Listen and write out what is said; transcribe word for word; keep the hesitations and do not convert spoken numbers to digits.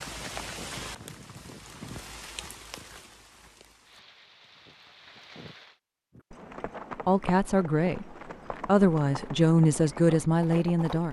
All cats are gray. Otherwise, Joan is as good as my lady in the dark.